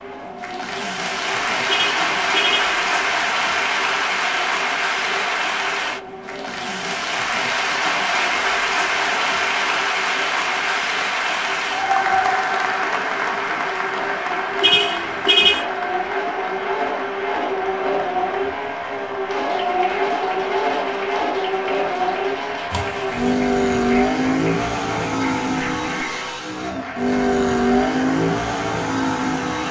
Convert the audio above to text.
(no speech)